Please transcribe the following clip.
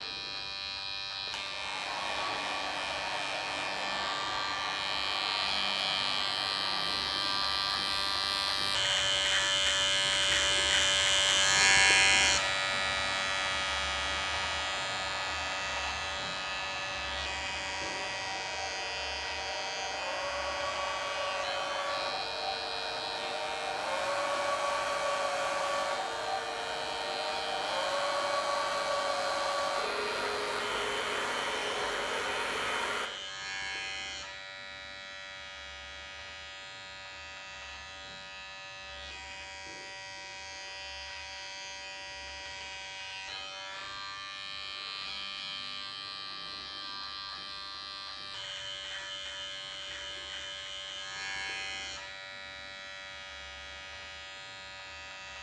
(no speech)